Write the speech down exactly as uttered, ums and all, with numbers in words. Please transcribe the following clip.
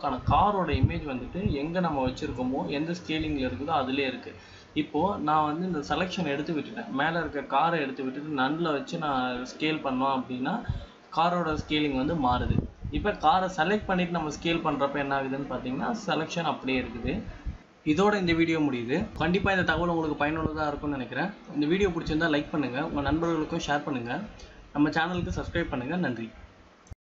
காரோட இமேஜ் வந்துட்டு எங்கே நம்ம வச்சுருக்கோமோ எந்த ஸ்கேலிங்கில் இருக்குதோ அதிலே இருக்குது. இப்போது நான் வந்து இந்த செலெக்ஷன் எடுத்து விட்டுட்டேன், மேலே இருக்க காரை எடுத்து விட்டுட்டு நன்னில் வச்சு நான் ஸ்கேல் பண்ணோம் அப்படின்னா காரோட ஸ்கேலிங் வந்து மாறுது. இப்போ காரை செலக்ட் பண்ணிவிட்டு நம்ம ஸ்கேல் பண்ணுறப்ப என்ன ஆகுதுன்னு பார்த்தீங்கன்னா செலெக்ஷன் அப்படியே இருக்குது. இதோட இந்த வீடியோ முடியுது. கண்டிப்பாக இந்த தகவல் உங்களுக்கு பயனுள்ளதாக இருக்கும்னு நினைக்கிறேன். இந்த வீடியோ பிடிச்சிருந்தால் லைக் பண்ணுங்கள், உங்கள் நண்பர்களுக்கும் ஷேர் பண்ணுங்கள், நம்ம சேனலுக்கு சப்ஸ்கிரைப் பண்ணுங்கள். நன்றி.